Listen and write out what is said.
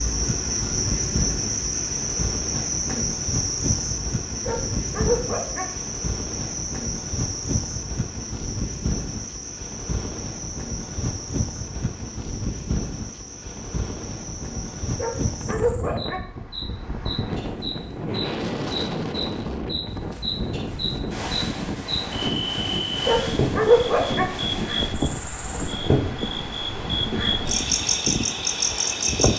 (no speech)